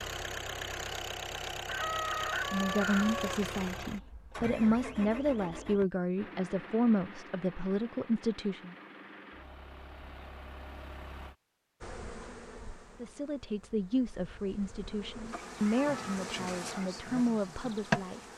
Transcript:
and the governments of society, but it must nevertheless be regarded as the foremost of the political institutions. Facilitates the use of free institutions, maritime retires from the turmoil of public life,